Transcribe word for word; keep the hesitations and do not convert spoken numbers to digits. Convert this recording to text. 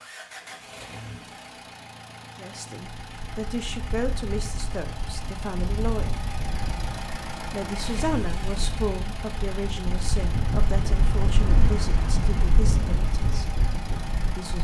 Suggesting that you should go to Mister Stokes, the family lawyer. Lady Susanna was full of the original sin of that unfortunate visit to the disabilities. This was